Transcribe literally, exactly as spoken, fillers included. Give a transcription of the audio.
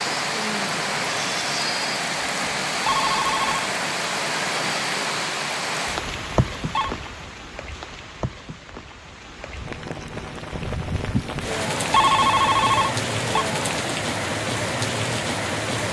(no speech)